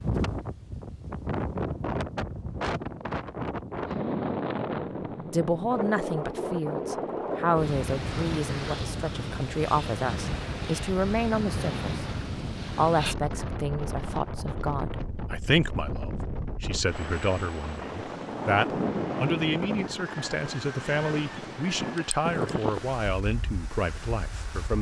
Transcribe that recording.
To behold nothing but fields, houses, or trees in what a stretch of country offers us, is to remain on the surface. All aspects of things are thoughts of God. I think, my love, she said to her daughter one day, that, under the immediate circumstances of the family, we should retire for a while into private life. From